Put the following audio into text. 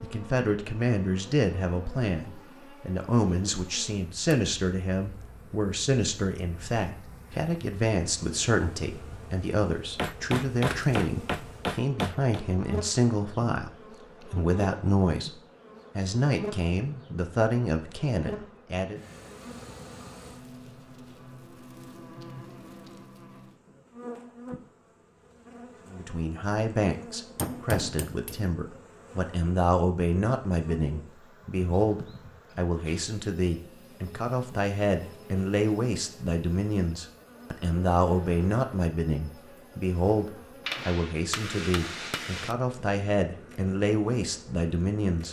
The Confederate commanders did have a plan, and the omens which seemed sinister to him were sinister in fact. Caddock advanced with certainty, and the others, true to their training, came behind him in single file, and without noise. As night came, the thudding of cannon added between high banks, crested with timber. What, an thou obey not my bidding? Behold, I will hasten to thee, and cut off thy head, and lay waste thy dominions. What, an thou obey not my bidding? Behold, I will hasten to thee, and cut off thy head, and lay waste thy dominions.